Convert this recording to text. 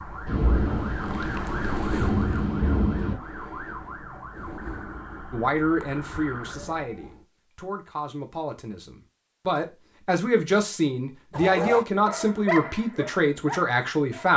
wider and freer society, toward cosmopolitanism. But, as we have just seen, the ideal cannot simply repeat the traits which are actually found.